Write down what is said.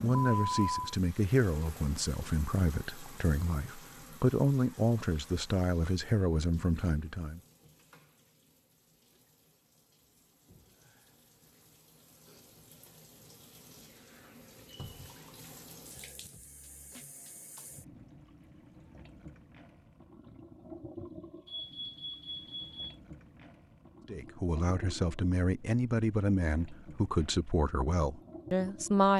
One never ceases to make a hero of oneself in private during life, but only alters the style of his heroism from time to time. Who allowed herself to marry anybody but a man who could support her well. Smile.